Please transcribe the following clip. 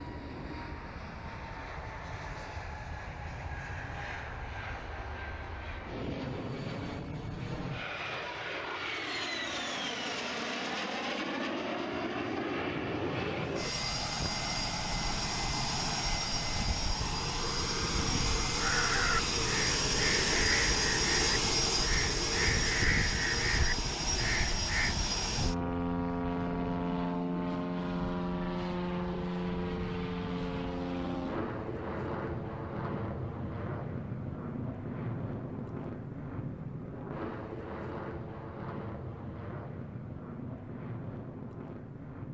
(no speech)